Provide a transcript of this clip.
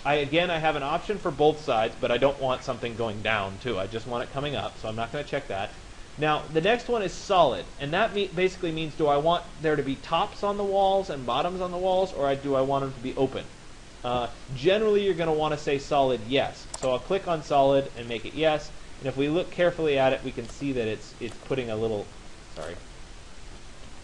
I have an option for both sides, but I don't want something going down too. I just want it coming up, so I'm not going to check that. Now, the next one is solid, and that basically means, do I want there to be tops on the walls and bottoms on the walls, or do I want them to be open? Generally, you're going to want to say solid yes. So I'll click on solid and make it yes, and if we look carefully at it, we can see that it's putting a little, sorry,